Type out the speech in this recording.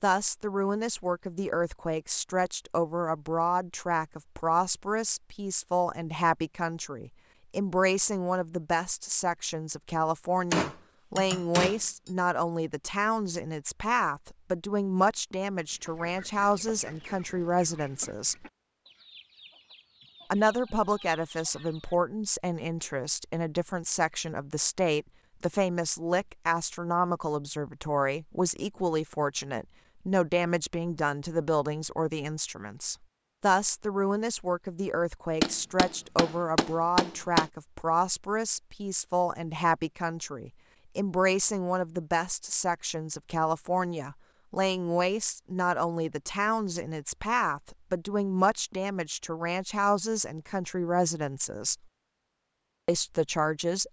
Thus, the ruinous work of the earthquake stretched over a broad tract of prosperous, peaceful, and happy country, embracing one of the best sections of California, laying waste not only the towns in its path, but doing much damage to ranch houses and country residences. Another public edifice of importance and interest in a different section of the state, the famous Lick Astronomical Observatory, was equally fortunate, no damage being done to the buildings or the instruments. Thus, the ruinous work of the earthquake stretched over a broad tract of prosperous, peaceful, and happy country, embracing one of the best sections of California, laying waste not only the towns in its path, but doing much damage to ranch houses and country residences. The charges